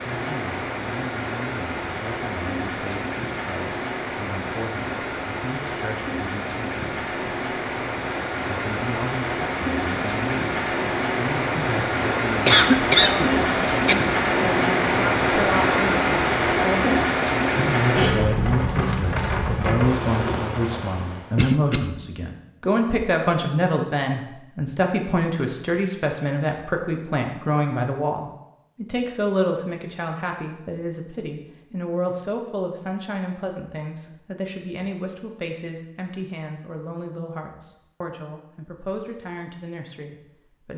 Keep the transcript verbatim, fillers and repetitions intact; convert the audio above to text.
And motionless again. Go and pick that bunch of nettles then. And Stuffy pointed to a sturdy specimen of that prickly plant growing by the wall. It takes so little to make a child happy that it is a pity, in a world so full of sunshine and pleasant things, that there should be any wistful faces, empty hands, or lonely little hearts. Poor Joel had proposed retiring to the nursery,